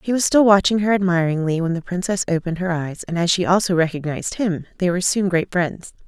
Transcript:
He was still watching her admiringly when the princess opened her eyes, and as she also recognized him, they were soon great friends.